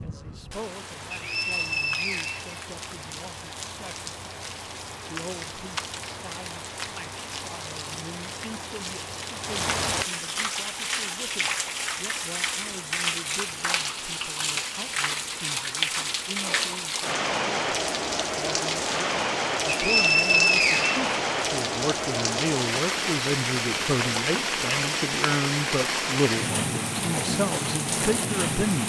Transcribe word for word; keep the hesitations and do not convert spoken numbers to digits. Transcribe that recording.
It's a sport, and that's why you use that up in the water to sacrifice the old piece of spine of flesh and the instant you stick in the deep officers with it. Yet there are Alexander did beg people in the outward season into the working in daily work was injured at thirty-eight, and could earn but little money. Themselves in figure of them